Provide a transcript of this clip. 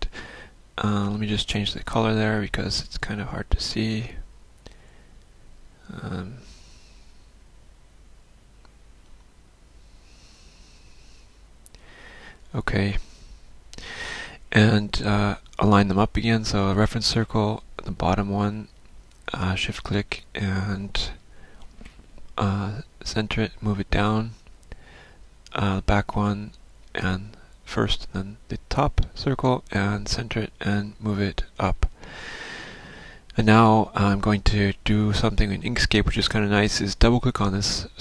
Let me just change the color there because it's kind of hard to see. Okay, and align them up again. So a reference circle, the bottom one, shift click and center it, move it down, back one, and first, then the top circle, and center it and move it up. And now I'm going to do something in Inkscape which is kind of nice, is double click on this